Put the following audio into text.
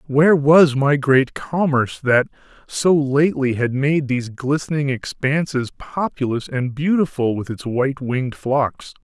Where was my great commerce that so lately had made these glistening expanses populous and beautiful with its white-winged flocks?